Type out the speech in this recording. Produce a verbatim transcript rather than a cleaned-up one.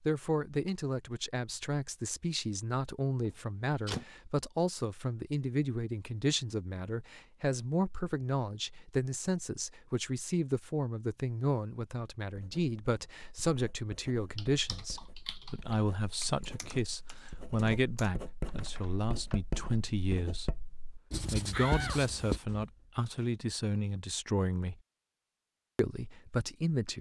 Therefore, the intellect which abstracts the species not only from matter, but also from the individuating conditions of matter, has more perfect knowledge than the senses, which receive the form of the thing known without matter indeed, but subject to material conditions. But I will have such a kiss when I get back that shall last me twenty years. May God bless her for not utterly disowning and destroying me. But immaterial.